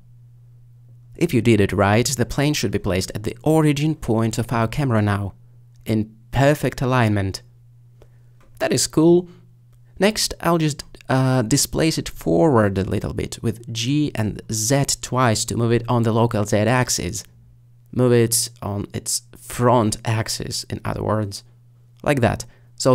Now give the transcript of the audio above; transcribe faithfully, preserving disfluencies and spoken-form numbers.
If you did it right, the plane should be placed at the origin point of our camera now, in perfect alignment. That is cool. Next, I'll just uh, displace it forward a little bit with G and Z twice to move it on the local Z axis. Move it on its front axis, in other words, like that.